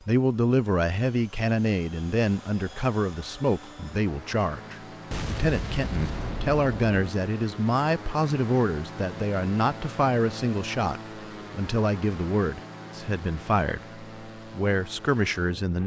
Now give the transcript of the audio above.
They will deliver a heavy cannonade, and then, under cover of the smoke, they will charge. Lieutenant Kenton, tell our gunners that it is my positive orders that they are not to fire a single shot until I give the word." Had been fired, where skirmishers in the